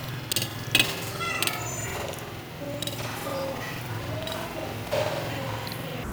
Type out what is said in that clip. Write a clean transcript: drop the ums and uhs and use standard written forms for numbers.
(no speech)